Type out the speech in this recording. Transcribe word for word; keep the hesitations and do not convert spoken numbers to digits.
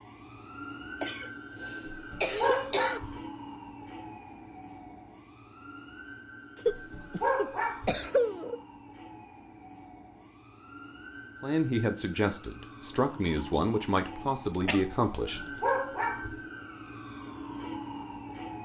The plan he had suggested struck me as one which might possibly be accomplished.